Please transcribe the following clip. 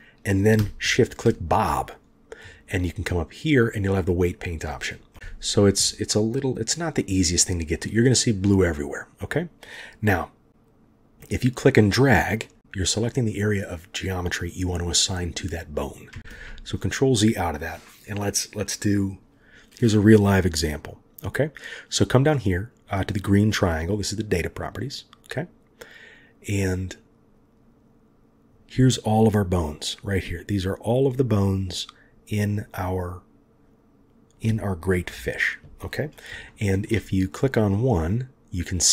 and then shift-click Bob. And you can come up here and you'll have the weight paint option. So it's not the easiest thing to get to. You're going to see blue everywhere, okay? Now, if you click and drag, you're selecting the area of geometry you want to assign to that bone. So Control-Z out of that, and let's do, here's a real live example, okay? So come down here to the green triangle. This is the data properties, okay? And here's all of our bones right here. These are all of the bones in our great fish, okay? And if you click on one, you can